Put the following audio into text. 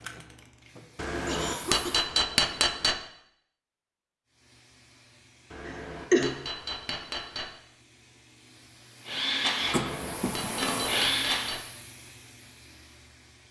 (no speech)